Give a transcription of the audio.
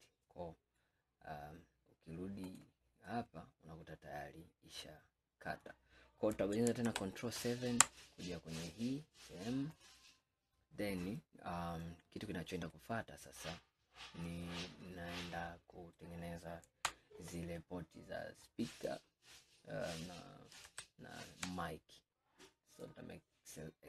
Kwa ukirudi hapa unakuta tayari ishakata. Kwa utabonyeza tena control 7 kuja kwenye hii sehemu. Then kitu kinachoenda kufuata sasa ni naenda kutengeneza zile poti za speaker na mic. So to make